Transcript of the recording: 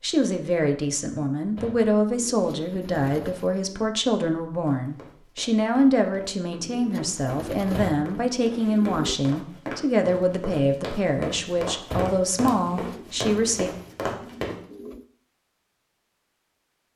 She was a very decent woman, the widow of a soldier who died before his poor children were born. She now endeavored to maintain herself and them by taking in washing, together with the pay of the parish, which, although small, she received